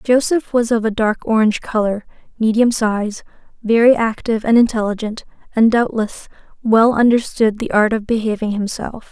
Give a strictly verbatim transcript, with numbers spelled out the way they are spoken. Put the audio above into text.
Joseph was of a dark orange color, medium size, very active and intelligent, and doubtless well understood the art of behaving himself.